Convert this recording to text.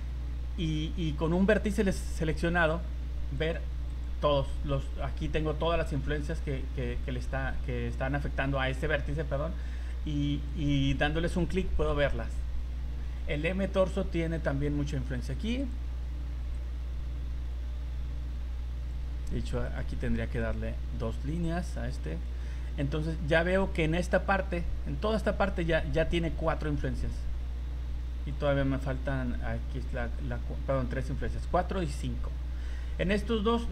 y con un vértice seleccionado ver todos los, aquí tengo todas las influencias que están afectando a ese vértice, perdón, y dándoles un clic puedo verlas. El M torso tiene también mucha influencia aquí. De hecho, aquí tendría que darle 2 líneas a este. Entonces ya veo que en esta parte, en toda esta parte ya tiene 4 influencias. Y todavía me faltan, aquí es perdón, 3 influencias, 4 y 5. En estos dos